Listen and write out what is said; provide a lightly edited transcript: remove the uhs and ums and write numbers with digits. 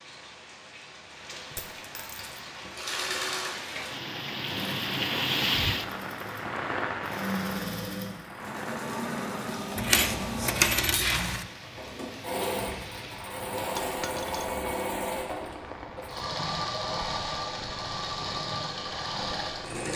(no speech)